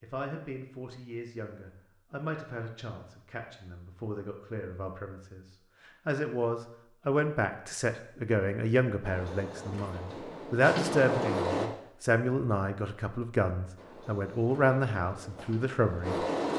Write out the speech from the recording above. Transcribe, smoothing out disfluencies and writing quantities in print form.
If I had been 40 years younger, I might have had a chance of catching them before they got clear of our premises. As it was, I went back to set a-going a younger pair of legs than mine. Without disturbing anyone, Samuel and I got a couple of guns and went all round the house and through the shrubbery,